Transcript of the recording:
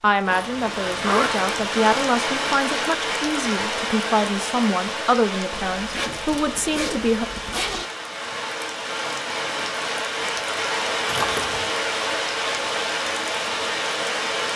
I imagine that there is no doubt that the adolescent finds it much easier to confide in someone other than the parents, who would seem to be her...